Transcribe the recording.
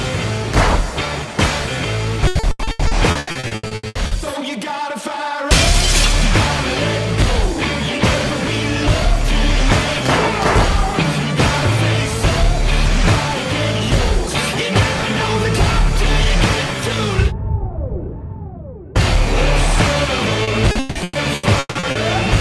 (no speech)